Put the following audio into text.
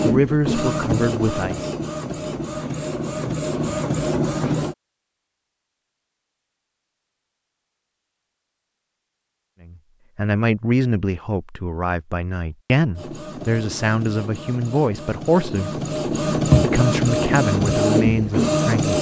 The rivers were covered with ice. And I might reasonably hope to arrive by night. Again, there is a sound as of a human voice, but hoarser. It comes from the cabin where the remains of Frankie